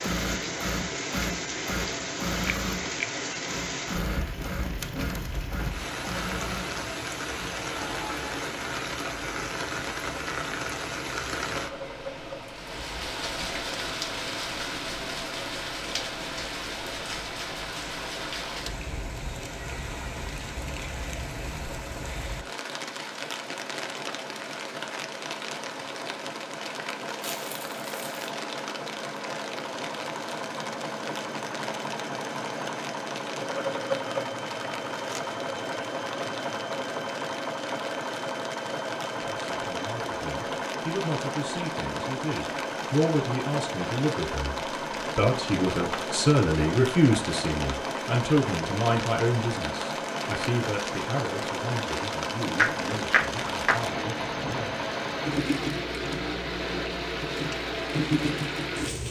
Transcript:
He would not have received him as he did, nor would he ask me to live with him. But he would have surlily refused to see me, and told me to mind my own business. I see that the Arabs are wondering that you, the